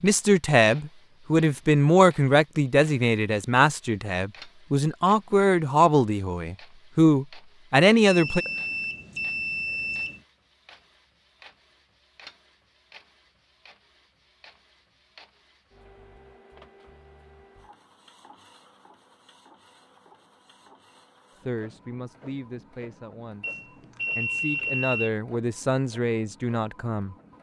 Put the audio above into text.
Mr. Tebb, who would have been more correctly designated as Master Tebb, was an awkward hobbledehoy, who, at any other place... thirst, we must leave this place at once, and seek another where the sun's rays do not come.